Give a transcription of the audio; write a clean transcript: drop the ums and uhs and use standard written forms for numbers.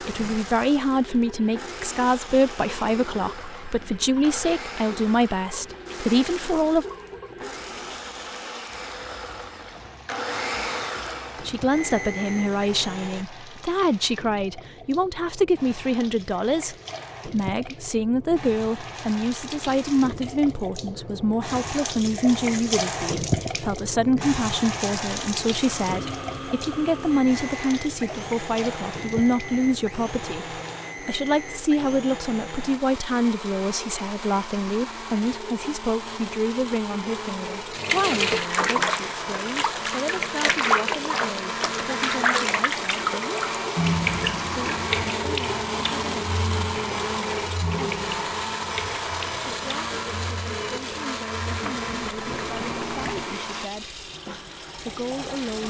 It will be very hard for me to make Scarsburg by 5 o'clock, but for Julie's sake, I'll do my best. But even for all of... She glanced up at him, her eyes shining. "Dad," she cried, "you won't have to give me $300. Meg, seeing that the girl, unused to deciding matters of importance, was more helpless than even Julie would have been, felt a sudden compassion for her, and so she said, "If you can get the money to the county seat before 5 o'clock, you will not lose your property." "I should like to see how it looks on that pretty white hand of yours," he said laughingly, and as he spoke he drew the ring on her finger. "Why, Bernardo," she exclaimed, "I never started you off in that way. It wasn't anything I said, was it?" she said. "The gold alone